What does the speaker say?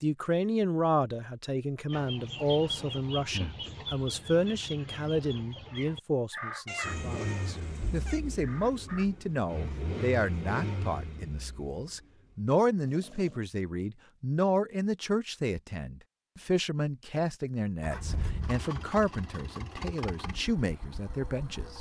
the Ukrainian Rada had taken command of all southern Russia and was furnishing Kaledin reinforcements and supplies. The things they most need to know, they are not taught in the schools, nor in the newspapers they read, nor in the church they attend. Fishermen casting their nets, and from carpenters and tailors and shoemakers at their benches.